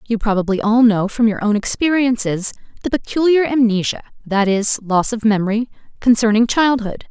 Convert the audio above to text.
You probably all know from your own experiences the peculiar amnesia, that is, loss of memory, concerning childhood.